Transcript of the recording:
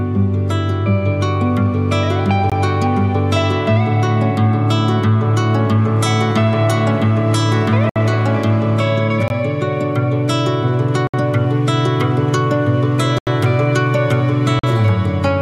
(no speech)